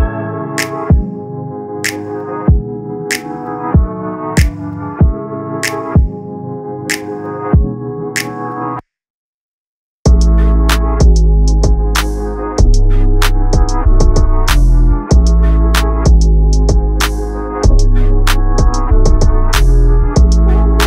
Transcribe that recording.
(no speech)